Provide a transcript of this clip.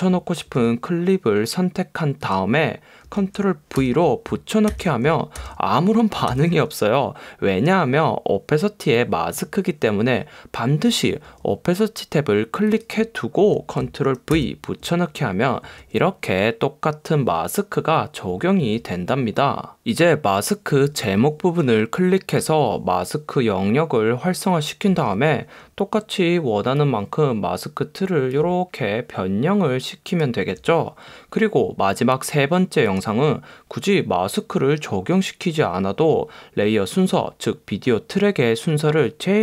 붙여넣고 싶은 클립을 선택한 다음에 컨트롤 V로 붙여넣기 하며 아무런 반응이 없어요. 왜냐하면 오페서티의 마스크이기 때문에 반드시 오페서티 탭을 클릭해 두고 컨트롤 V 붙여넣기 하면 이렇게 똑같은 마스크가 적용이 된답니다. 이제 마스크 제목 부분을 클릭해서 마스크 영역을 활성화시킨 다음에 똑같이 원하는 만큼 마스크 틀을 이렇게 변형을 시키면 되겠죠. 그리고 마지막 세 번째 영상은 굳이 마스크를 적용시키지 않아도 레이어 순서, 즉 비디오 트랙의 순서를 제일